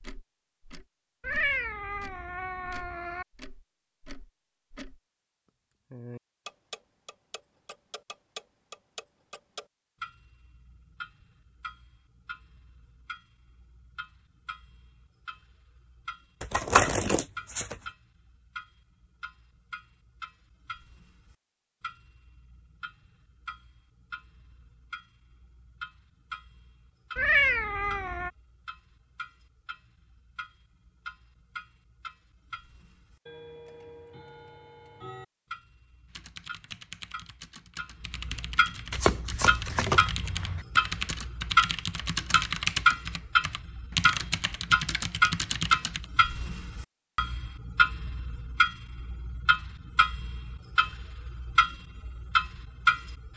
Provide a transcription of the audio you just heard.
(no speech)